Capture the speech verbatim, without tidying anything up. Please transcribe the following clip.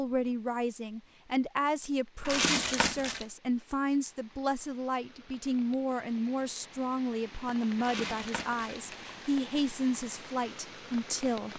already rising, and as he approaches the surface and finds the blessed light beating more and more strongly upon the mud about his eyes, he hastens his flight until